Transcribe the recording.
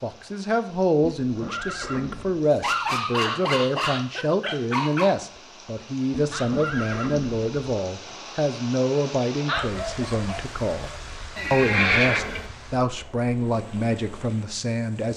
Foxes have holes in which to slink for rest. The birds of air find shelter in the nest. But he, the Son of Man and Lord of all, has no abiding place his own to call. Thou in jest, thou sprang like magic from the sand, as